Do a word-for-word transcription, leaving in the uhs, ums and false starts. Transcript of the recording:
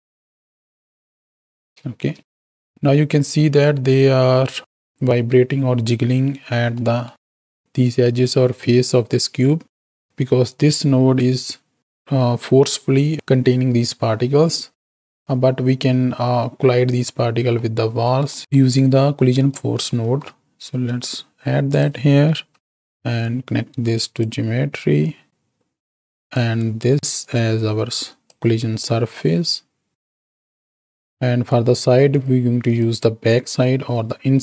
Okay, now you can see that they are vibrating or jiggling at the these edges or face of this cube, because this node is uh, forcefully containing these particles. Uh, but we can uh, collide these particles with the walls using the collision force node. So let's add that here and connect this to geometry and this as our collision surface. And for the side, we're going to use the back side or the inside